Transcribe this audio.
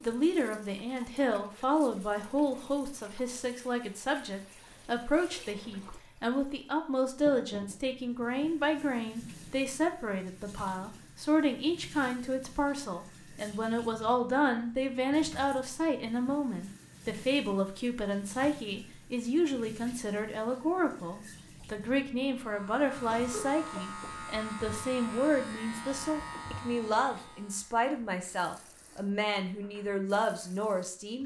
The leader of the ant hill, followed by whole hosts of his six-legged subjects, approached the heap, and with the utmost diligence, taking grain by grain, they separated the pile, sorting each kind to its parcel, and when it was all done, they vanished out of sight in a moment. The fable of Cupid and Psyche is usually considered allegorical. The Greek name for a butterfly is Psyche, and the same word means the soul. Make me love, in spite of myself, a man who neither loves nor esteems